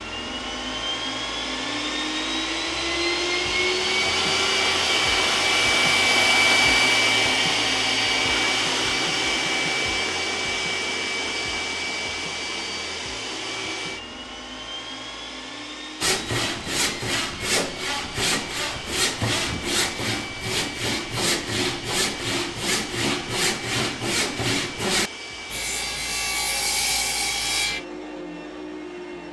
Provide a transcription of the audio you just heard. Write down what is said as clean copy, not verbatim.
(no speech)